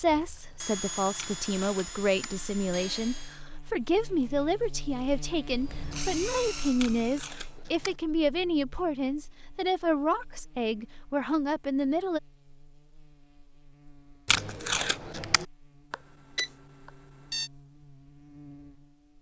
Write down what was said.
"Princess," said the false Fatima, with great dissimulation, "forgive me the liberty I have taken, but my opinion is, if it can be of any importance, that if a roc's egg were hung up in the middle of..."